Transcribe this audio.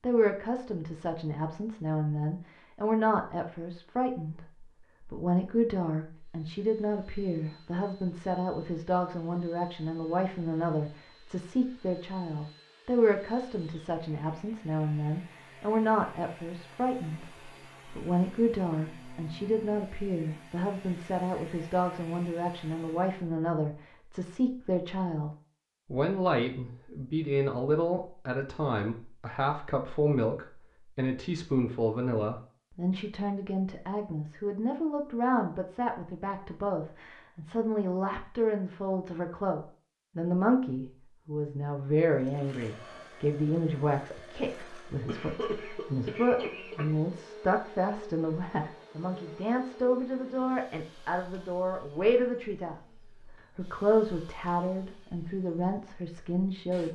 They were accustomed to such an absence now and then, and were not, at first, frightened. But when it grew dark, and she did not appear, the husband set out with his dogs in one direction and the wife in another, to seek their child. They were accustomed to such an absence now and then, and were not, at first, frightened. But when it grew dark, and she did not appear, the husband set out with his dogs in one direction and the wife in another, to seek their child. When light, beat in a little at a time a half-cupful milk and a teaspoonful vanilla. Then she turned again to Agnes, who had never looked round but sat with her back to both, and suddenly lapped her in the folds of her cloak. Then the monkey, who was now very angry, gave the image of wax a kick with his foot, and it stuck fast in the wax. The monkey danced over to the door, and out of the door, away to the treetop. Her clothes were tattered, and through the rents her skin showed.